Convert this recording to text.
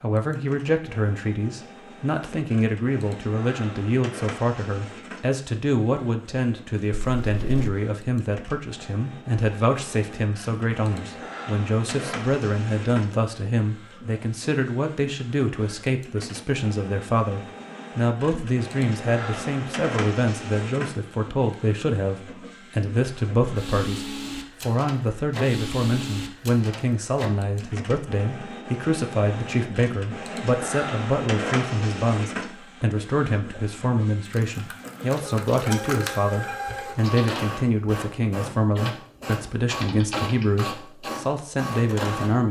However, he rejected her entreaties, not thinking it agreeable to religion to yield so far to her, as to do what would tend to the affront and injury of him that purchased him, and had vouchsafed him so great honors. When Joseph's brethren had done thus to him, they considered what they should do to escape the suspicions of their father. Now both these dreams had the same several events that Joseph foretold they should have, and this to both the parties. For on the third day before mentioned, when the king solemnized his birthday, he crucified the chief baker, but set a butler free from his bonds, and restored him to his former ministration. He also brought him to his father, and David continued with the king as formerly. Expedition against the Hebrews. Saul sent David with an army